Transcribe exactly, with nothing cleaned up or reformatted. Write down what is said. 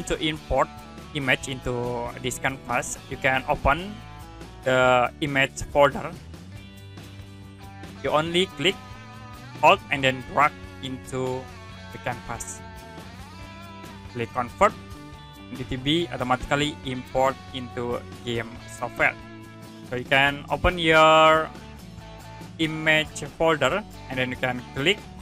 To import image into this canvas, you can open the image folder. You only click, hold, and then drag into the canvas. Click convert. D T B automatically import into game software. So you can open your image folder and then you can click